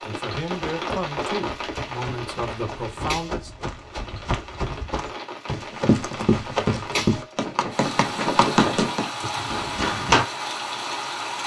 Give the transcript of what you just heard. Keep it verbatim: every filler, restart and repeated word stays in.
And for him there come too moments of the profoundest